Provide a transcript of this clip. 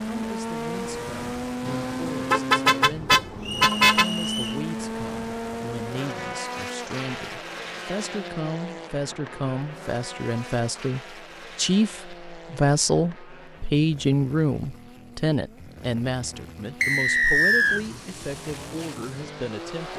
When does the winds come when forests are surrendered? When does the weeds come when neighbors are stranded? Faster come, faster and faster. Chief, vassal, page and groom, tenant and master. The most poetically effective order has been attempted.